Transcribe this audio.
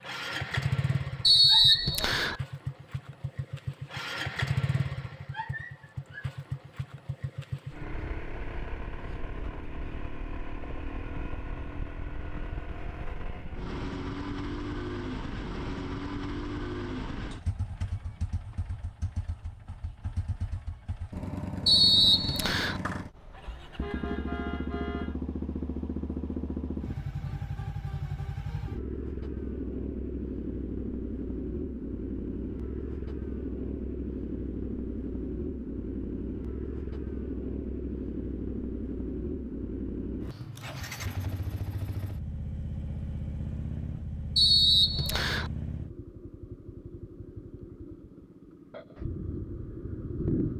(no speech)